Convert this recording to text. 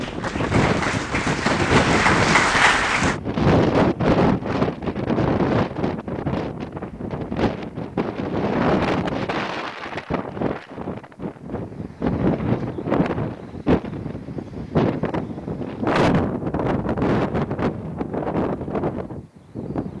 (no speech)